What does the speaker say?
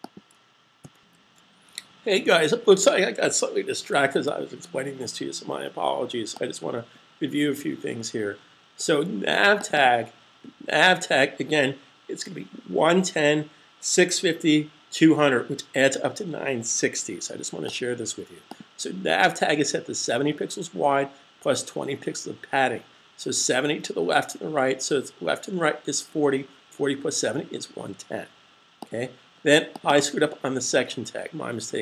Hey guys, looks like I got slightly distracted as I was explaining this to you, so my apologies. I just want to review a few things here. So nav tag, again, it's going to be 110, 650, 200, which adds up to 960. So I just want to share this with you. So nav tag is set to 70 pixels wide plus 20 pixels of padding. So 70 to the left and the right. So it's left and right is 40. 40 plus 70 is 110. Okay. Then I screwed up on the section tag. My mistake.